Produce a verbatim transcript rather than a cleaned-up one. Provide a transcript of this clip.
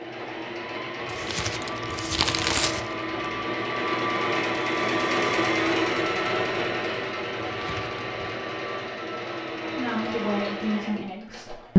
Now I'm going to boil it in some eggs.